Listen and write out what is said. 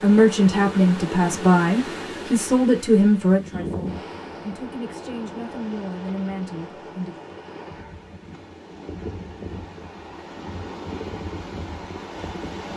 A merchant happening to pass by, he sold it to him for a trifle, and took in exchange nothing more than a mantle and a...